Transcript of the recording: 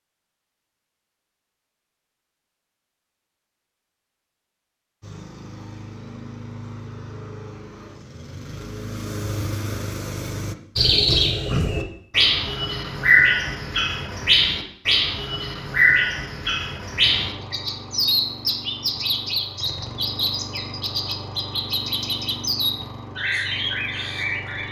(no speech)